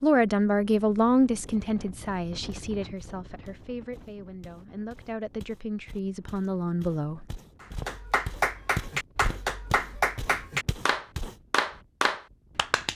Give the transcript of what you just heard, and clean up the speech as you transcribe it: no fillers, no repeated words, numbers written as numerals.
Laura Dunbar gave a long, discontented sigh as she seated herself at her favorite bay window and looked out at the dripping trees upon the lawn below.